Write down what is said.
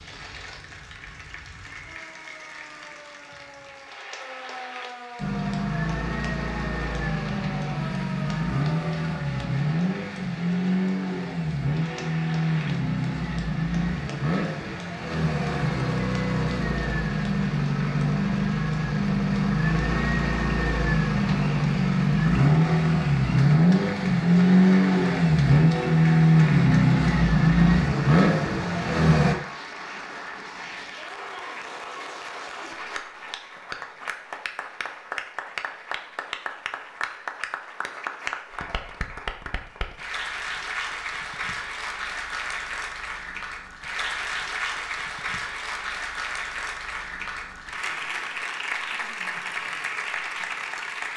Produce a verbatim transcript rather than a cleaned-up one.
(no speech)